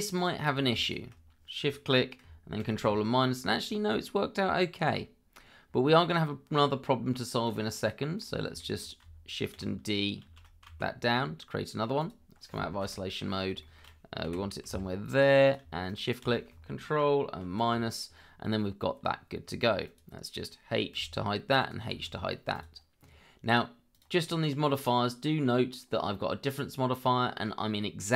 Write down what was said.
This might have an issue. Shift click and then Control and minus, and actually no, it's worked out okay. But we are going to have another problem to solve in a second, so let's just Shift and D that down to create another one. Let's come out of isolation mode. We want it somewhere there, and Shift click, Control and minus, and then we've got that good to go. That's just H to hide that and H to hide that. Now, just on these modifiers, do note that I've got a difference modifier and I'm in exact